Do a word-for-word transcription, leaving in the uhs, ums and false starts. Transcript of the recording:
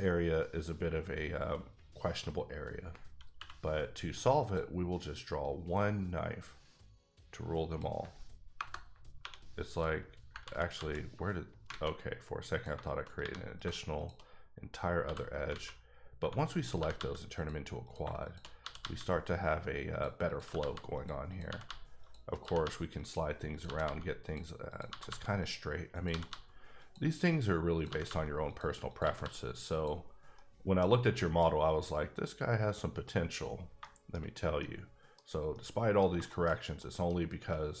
area is a bit of a uh, questionable area. But to solve it, we will just draw one knife to rule them all. It's like, actually, where did, okay, for a second I thought I created an additional entire other edge. But once we select those and turn them into a quad, we start to have a uh, better flow going on here. Of course, we can slide things around, get things uh, just kind of straight. I mean, these things are really based on your own personal preferences. So when I looked at your model, I was like, this guy has some potential, let me tell you. So despite all these corrections, it's only because